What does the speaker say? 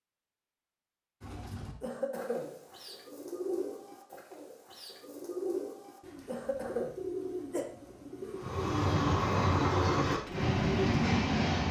(no speech)